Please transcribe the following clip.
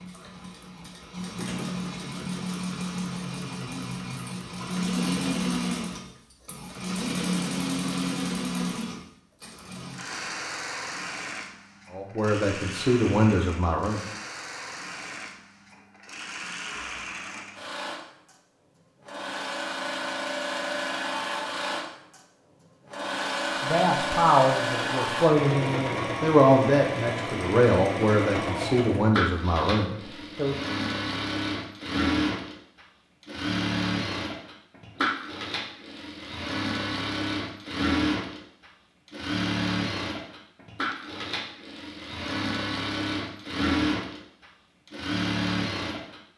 Where they can see the windows of my room. Vast piles that were floating. They were on deck next to the rail where they can see the windows of my room.